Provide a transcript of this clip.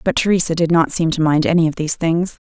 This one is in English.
But Teresa did not seem to mind any of these things.